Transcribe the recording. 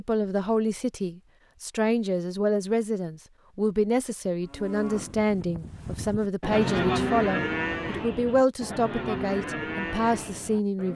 people of the holy city, strangers as well as residents, will be necessary to an understanding of some of the pages which follow. It would be well to stop at the gate and pass the scene in review.